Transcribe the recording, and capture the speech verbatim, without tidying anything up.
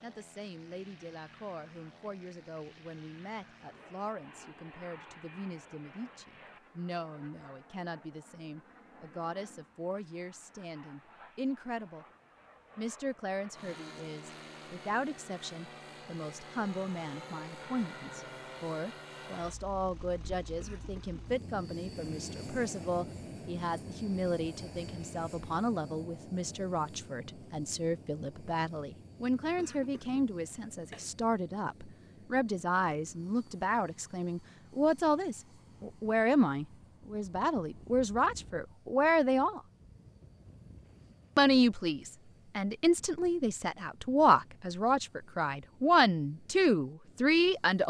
Not the same Lady Delacour whom four years ago when we met at Florence you compared to the Venus de Medici. No, no, it cannot be the same. A goddess of four years standing. Incredible. Mister Clarence Hervey is, without exception, the most humble man of my acquaintance. For, whilst all good judges would think him fit company for Mister Percival, he has the humility to think himself upon a level with Mister Rochfort and Sir Philip Baddely. When Clarence Hervey came to his senses, he started up, rubbed his eyes, and looked about, exclaiming, "What's all this? Where am I? Where's Baddely? Where's Rochfort? Where are they all?" "Money, you please." And instantly they set out to walk, as Rochfort cried, "One, two, three, and